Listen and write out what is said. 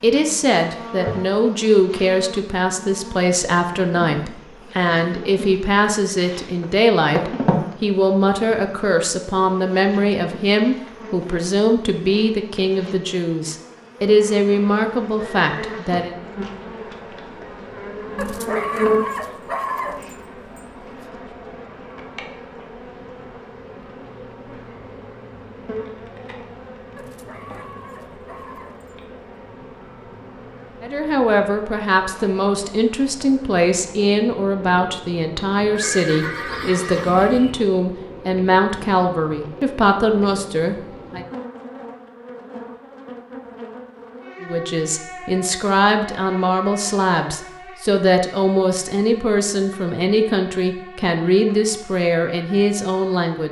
It is said that no Jew cares to pass this place after night, and if he passes it in daylight, he will mutter a curse upon the memory of him who presumed to be the King of the Jews. It is a remarkable fact that however, perhaps the most interesting place in or about the entire city is the Garden Tomb and Mount Calvary. Of Pater Noster, which is inscribed on marble slabs, so that almost any person from any country can read this prayer in his own language.